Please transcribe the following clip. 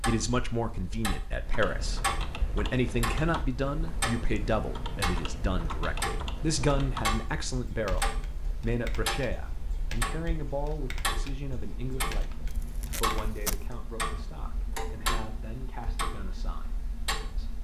It is much more convenient at Paris. When anything cannot be done, you pay double, and it is done directly. This gun had an excellent barrel, made at Brescia, and carrying a ball with the precision of an English rifle. But one day the Count broke the stock, and had then cast the gun aside.